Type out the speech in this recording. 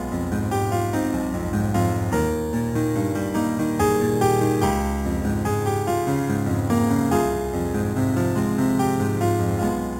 (no speech)